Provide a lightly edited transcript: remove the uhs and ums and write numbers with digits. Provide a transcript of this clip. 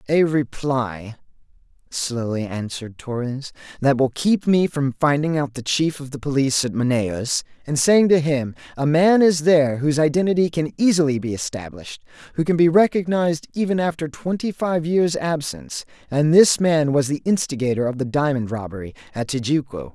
"A reply," slowly answered Torres, "that will keep me from finding out the chief of the police at Manaus and saying to him, 'A man is there whose identity can easily be established, who can be recognized even after 25 years' absence, and this man was the instigator of the diamond robbery at Tijuco.'